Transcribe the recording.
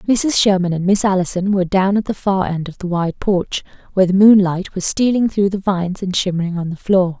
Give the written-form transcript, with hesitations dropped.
Mrs. Sherman and Miss Allison were down at the far end of the wide porch, where the moonlight was stealing through the vines and shimmering on the floor.